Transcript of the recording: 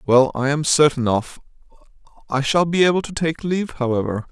Well, I am certain of. I shall be able to take leave, however.